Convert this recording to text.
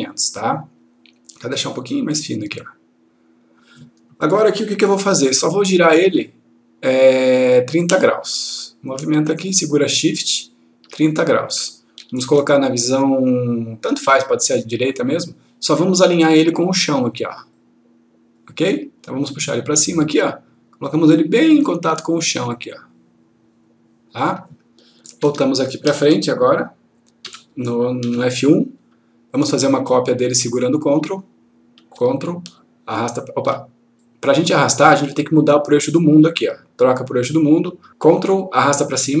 tá? Vou deixar um pouquinho mais fino aqui, ó. Agora aqui o que eu vou fazer? Só vou girar ele 30 graus. Movimenta aqui, segura Shift, 30 graus. Vamos colocar na visão, tanto faz, pode ser a direita mesmo. Só vamos alinhar ele com o chão aqui, ó. Ok? Então vamos puxar ele para cima aqui, ó. Colocamos ele bem em contato com o chão aqui, ó. Tá? Voltamos aqui para frente agora, no F1. Vamos fazer uma cópia dele segurando Ctrl, arrasta, opa. Para a gente arrastar, a gente tem que mudar pro eixo do mundo aqui, ó. Troca pro eixo do mundo, Ctrl, arrasta para cima.